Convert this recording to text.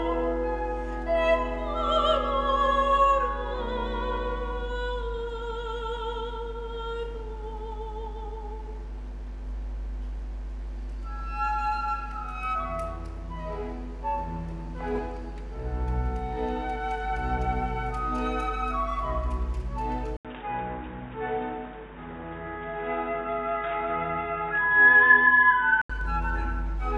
(no speech)